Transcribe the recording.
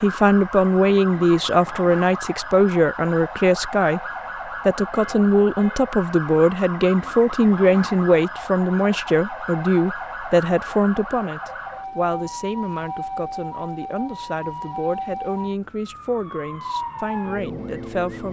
He found upon weighing these after a night's exposure under a clear sky that the cotton wool on top of the board had gained 14 grains in weight from the moisture or dew that had formed upon it, while the same amount of cotton on the underside of the board had only increased 4 grains, fine rain that fell from